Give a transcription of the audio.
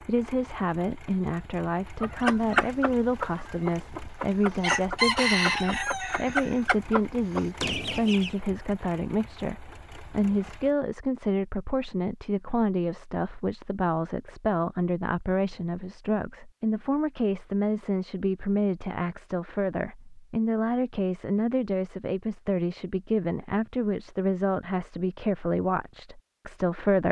It is his habit in afterlife to combat every little costiveness, every digestive derangement, every incipient disease by means of his cathartic mixture, and his skill is considered proportionate to the quantity of stuff which the bowels expel under the operation of his drugs. In the former case, the medicine should be permitted to act still further. In the latter case, another dose of Apis 30 should be given, after which the result has to be carefully watched. Still further.